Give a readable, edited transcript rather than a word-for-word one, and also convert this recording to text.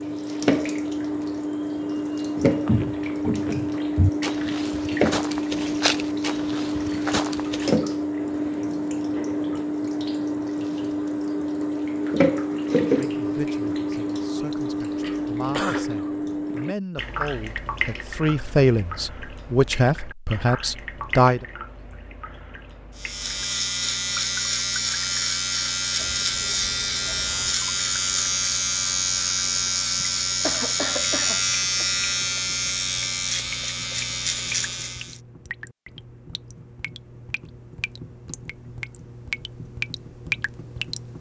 Men of old had 3 failings, which have, perhaps, died.